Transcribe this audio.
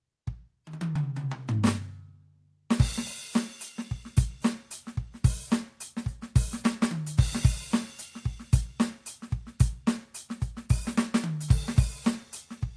(no speech)